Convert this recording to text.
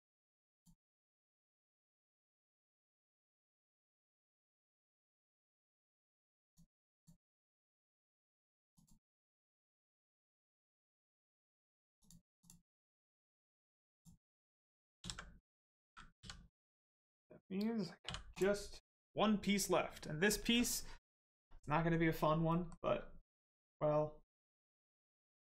Means I got just one piece left, and this piece is not going to be a fun one, but well,